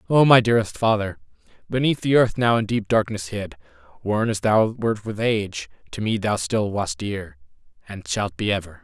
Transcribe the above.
O my dearest father, beneath the earth now in deep darkness hid, worn as thou wert with age, to me thou still wast dear, and shalt be ever.